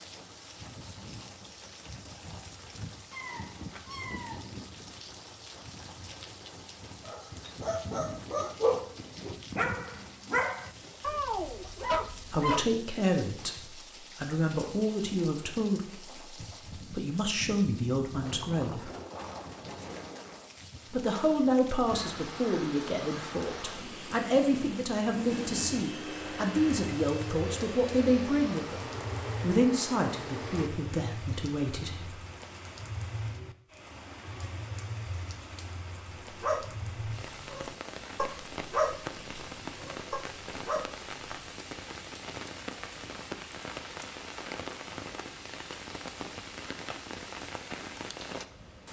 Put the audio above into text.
I will take care of it, and remember all that you have told me, but you must show me the old man's grave. But the whole now passes before me again in thought, and everything that I have lived to see, and these are the old thoughts with what they may bring with them, within sight of the fearful death that awaited him.